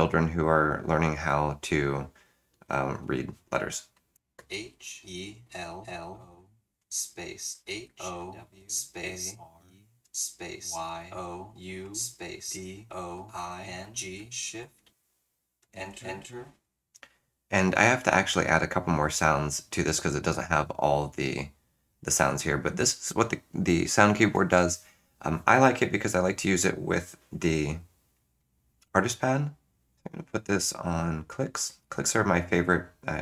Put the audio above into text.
children who are learning how to read letters. H-E-L-L space H-O-W space space Y-O-U space D-O-I-N-G shift enter. And I have to actually add a couple more sounds to this because it doesn't have all the sounds here, but this is what the sound keyboard does. I like it because I like to use it with the artist pad. I'm going to put this on clicks. Clicks are my favorite